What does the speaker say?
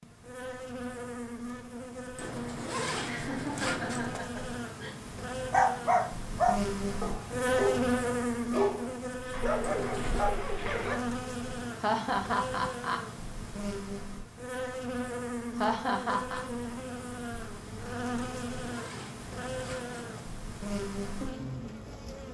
(no speech)